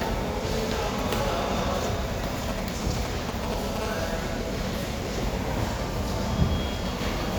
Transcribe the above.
(no speech)